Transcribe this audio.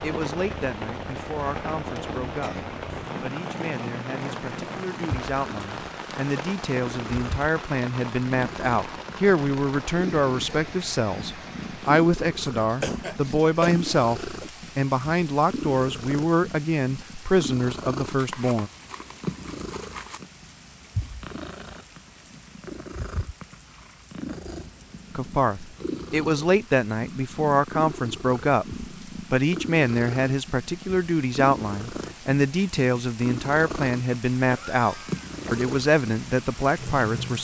It was late that night before our conference broke up, but each man there had his particular duties outlined, and the details of the entire plan had been mapped out. Here we were returned to our respective cells, I with Exodar, the boy by himself, and behind locked doors we were again prisoners of the Firstborn. Qufārth. It was late that night before our conference broke up, but each man there had his particular duties outlined, and the details of the entire plan had been mapped out. It was evident that the black pirates were